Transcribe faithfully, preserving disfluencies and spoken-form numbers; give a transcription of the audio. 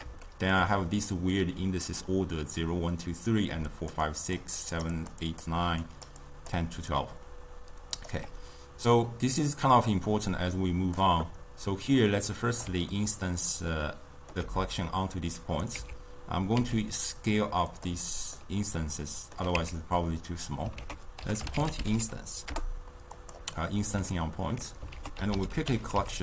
Then I have this weird indices order zero, one, two, three, and four, five, six, seven, eight, nine, ten to twelve. Okay, so this is kind of important as we move on. So here, let's firstly instance uh, the collection onto these points. I'm going to scale up these instances, otherwise it's probably too small. Let's point instance, uh, instancing on points, and we pick a collection